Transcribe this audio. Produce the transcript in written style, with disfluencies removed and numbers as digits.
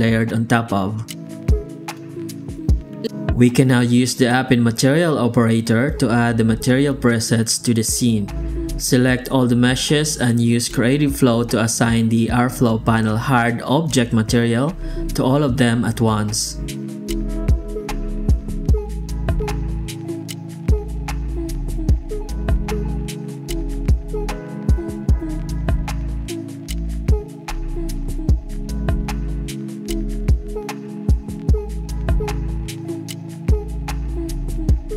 layered on top of. We can now use the App in Material operator to add the material presets to the scene. Select all the meshes and use Creative Flow to assign the Airflow panel hard object material to all of them at once.